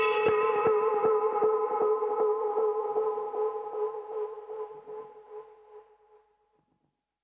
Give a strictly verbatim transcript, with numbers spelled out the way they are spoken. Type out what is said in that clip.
(no speech)